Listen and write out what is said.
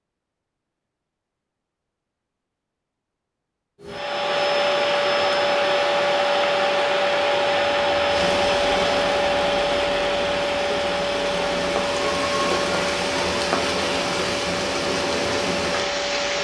(no speech)